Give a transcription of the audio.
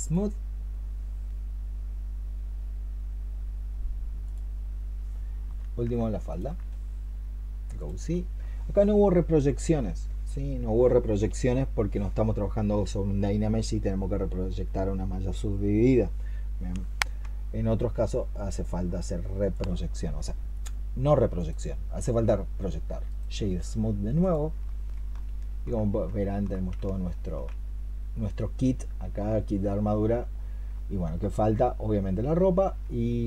smooth. Último la falda. Go sí. Acá no hubo reproyecciones. ¿Sí? No hubo reproyecciones porque no estamos trabajando sobre un Dynamesh y tenemos que reproyectar una malla subdividida. Bien. En otros casos hace falta hacer reproyección. O sea, no reproyección. Hace falta proyectar. Shade Smooth de nuevo. Y como verán tenemos todo nuestro kit. Acá kit de armadura. Y bueno, ¿qué falta? Obviamente la ropa y